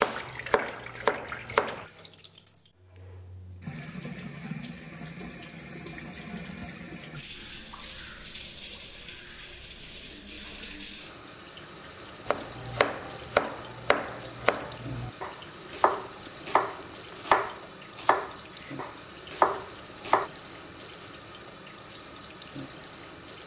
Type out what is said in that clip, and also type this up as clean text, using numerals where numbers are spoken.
(no speech)